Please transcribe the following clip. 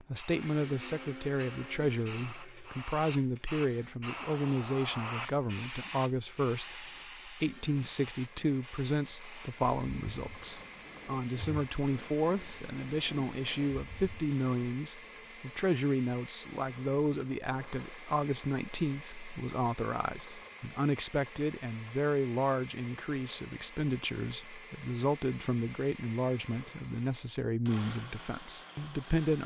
A statement of the Secretary of the Treasury, comprising the period from the organization of the government to August 1st, 1862, presents the following results. On December 24th, an additional issue of 50 millions of Treasury notes like those of the Act of August 19th was authorized. An unexpected and very large increase of expenditures that resulted from the great enlargement of the necessary means of defense. Dependent